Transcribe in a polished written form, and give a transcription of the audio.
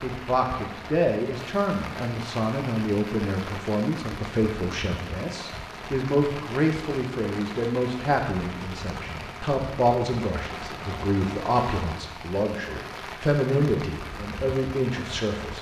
Bacchic Day is charming, and the sonnet on the open-air performance of the Faithful Shepherdess is most gracefully phrased and most happy in conception. Top bottles and brushes that breathe opulence, luxury, femininity on every inch of surface.